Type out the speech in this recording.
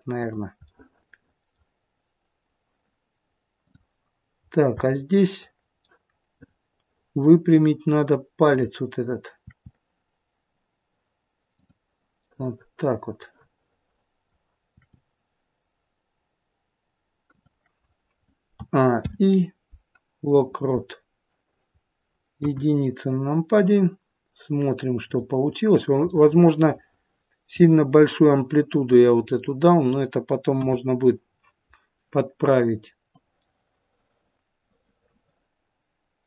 наверное. Так, а здесь выпрямить надо палец вот этот. Вот так вот. И локрот. Единица на нампаде. Смотрим, что получилось. Возможно, сильно большую амплитуду я вот эту дал, но это потом можно будет подправить.